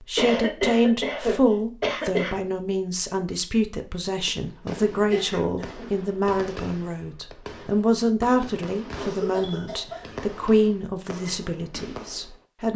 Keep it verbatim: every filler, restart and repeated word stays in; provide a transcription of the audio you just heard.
She had obtained full, though by no means undisputed, possession of the great hall in the Marylebone Road, and was undoubtedly for the moment the queen of the Disabilities.